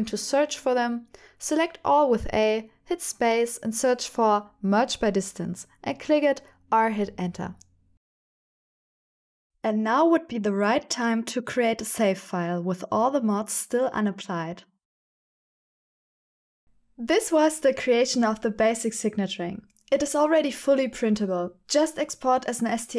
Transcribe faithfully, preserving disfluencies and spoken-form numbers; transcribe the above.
to search for them, select all with A, hit space and search for Merge by Distance and click it or hit enter. And now would be the right time to create a save file with all the mods still unapplied. This was the creation of the basic signet ring. It is already fully printable. Just export as an S T